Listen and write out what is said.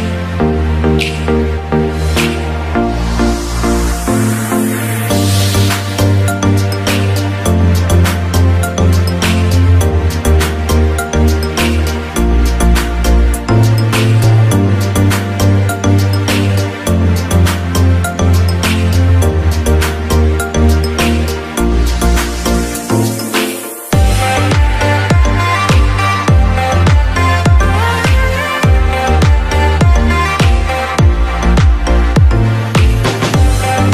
(no speech)